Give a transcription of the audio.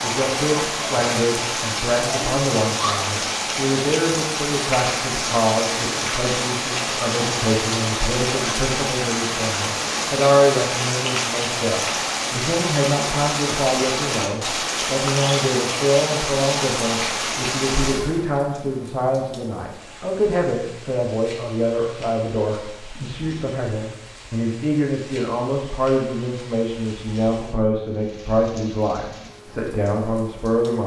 You got good language and breadth on the one side. You're available for your practical cause with the places of education and the political and principles of your family that are the communities most well. The human has not time to apply what you know, but you know there is still a strong difference if you repeat it 3 times through the silence of the night. Oh, good heavens, said a voice on the other side of the door. He shoots behind him, and he is eager to see an almost part of the information which he now proposed to make the price of his life set down upon the spur of the moment.